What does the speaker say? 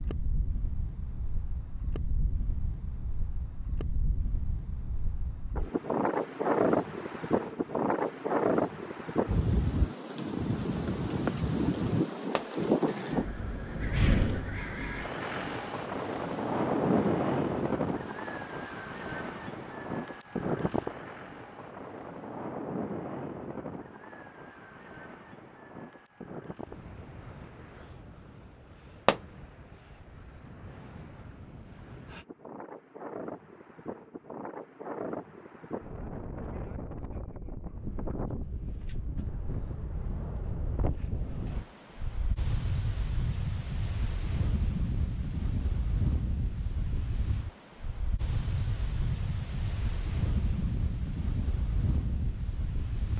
(no speech)